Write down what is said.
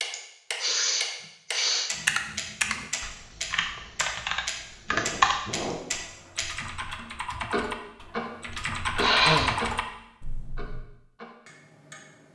(no speech)